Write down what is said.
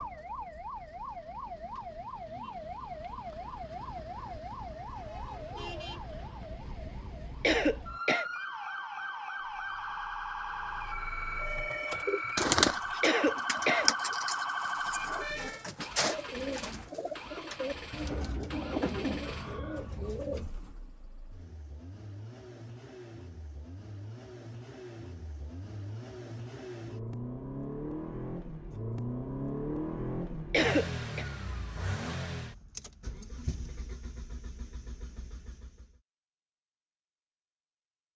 (no speech)